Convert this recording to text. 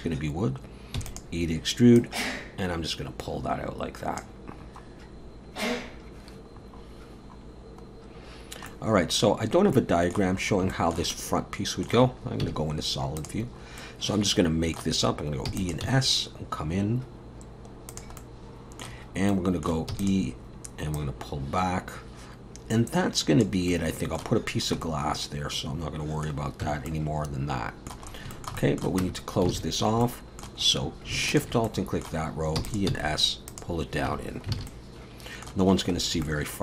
going to be wood, E to extrude, and I'm just going to pull that out like that. All right, so I don't have a diagram showing how this front piece would go. I'm going to go into solid view. So I'm just going to make this up. I'm going to go E and S and come in. And we're going to go E and we're going to pull back. And that's going to be it, I think. I'll put a piece of glass there, so I'm not going to worry about that any more than that. Okay, but we need to close this off. So Shift Alt and click that row, E and S, pull it down in. No one's going to see very far.